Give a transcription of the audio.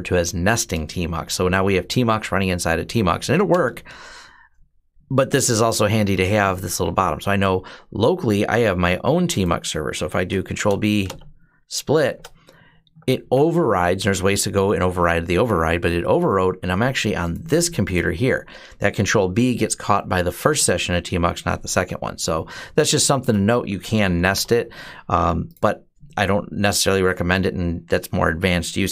to as nesting tmux. So now we have tmux running inside of tmux, and it'll work. But this is also handy to have this little bottom. So I know locally I have my own tmux server. So if I do Control-B split, it overrides. There's ways to go and override the override, but it overrode, and I'm actually on this computer here. That Control-B gets caught by the first session of tmux, not the second one. So that's just something to note. You can nest it, but I don't necessarily recommend it, and that's more advanced use